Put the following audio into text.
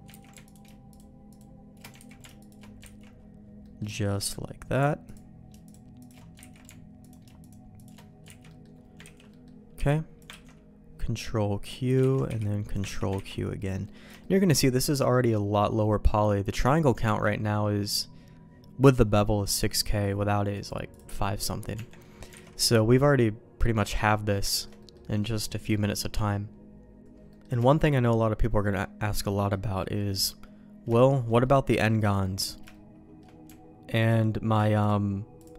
Just like that. Okay. Control Q and then Control Q again. You're going to see this is already a lot lower poly. The triangle count right now is, with the bevel, is 6K. Without it is like 5 something. So we've already pretty much halved this in just a few minutes of time. And one thing I know a lot of people are going to ask a lot about is, well, what about the N-gons? And my